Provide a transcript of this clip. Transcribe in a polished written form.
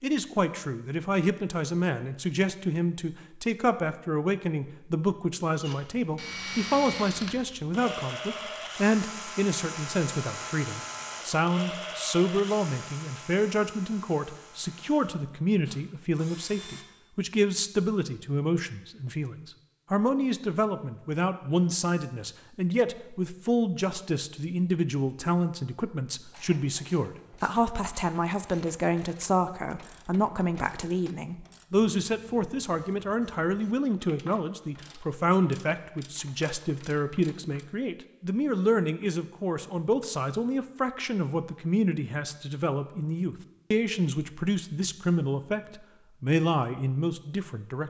It is quite true that if I hypnotize a man and suggest to him to take up after awakening the book which lies on my table, he follows my suggestion without conflict and, in a certain sense, without freedom. Sound, sober lawmaking and fair judgment in court secure to the community a feeling of safety, which gives stability to emotions and feelings. Harmonious development without one-sidedness and yet with full justice to the individual talents and equipments should be secured. At 10:30 my husband is going to Tsarko. I'm not coming back till evening. Those who set forth this argument are entirely willing to acknowledge the profound effect which suggestive therapeutics may create. The mere learning is, of course, on both sides only a fraction of what the community has to develop in the youth. Creations which produce this criminal effect may lie in most different directions.